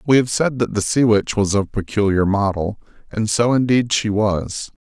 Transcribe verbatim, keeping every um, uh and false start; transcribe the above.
We have said that the sea witch was of peculiar model, and so indeed she was.